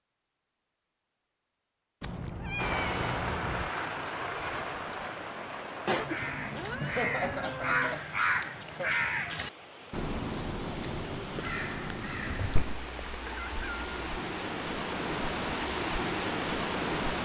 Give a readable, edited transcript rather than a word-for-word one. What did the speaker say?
(no speech)